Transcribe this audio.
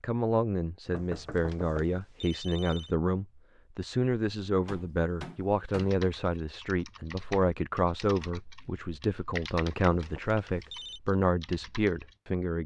"Come along then," said Miss Berengaria, hastening out of the room. "The sooner this is over, the better." He walked on the other side of the street, and before I could cross over, which was difficult on account of the traffic, Bernard disappeared.